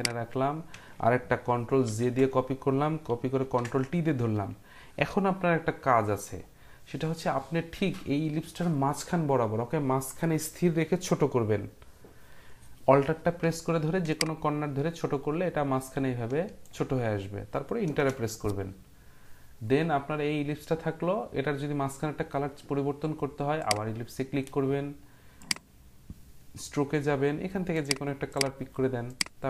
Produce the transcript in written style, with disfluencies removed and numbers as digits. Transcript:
এখানে রাখলাম আর একটা কন্ট্রোল জে দিয়ে কপি করলাম, কপি করে কন্ট্রোল টি দিয়ে ধরলাম। এখন আপনার একটা কাজ আছে, সেটা হচ্ছে আপনি ঠিক এই ইলিপসটার মাঝখান বরাবর ওকে মাঝখানে স্থির রেখে ছোট করবেন। অল্টারটা প্রেস করে ধরে যে কোনো কর্নার ধরে ছোট করলে এটা মাঝখানে এইভাবে ছোট হয়ে আসবে। তারপরে ইন্টারে প্রেস করবেন। দেন আপনার এই ইলিপসটা থাকলো। এটার যদি মাঝখানে একটা কালার পরিবর্তন করতে হয় আবার ইলিপসে ক্লিক করবেন, স্ট্রোকে যাবেন, এখান থেকে যে কোনো একটা কালার পিক করে দেন।